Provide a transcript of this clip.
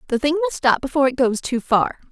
The thing must stop before it goes too far.